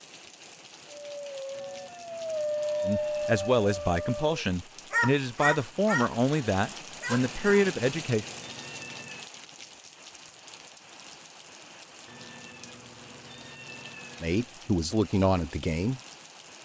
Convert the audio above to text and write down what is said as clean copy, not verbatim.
as well as by compulsion, and it is by the former only that, when the period of education mate who was looking on at the game.